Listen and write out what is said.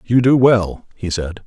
"You do well," he said.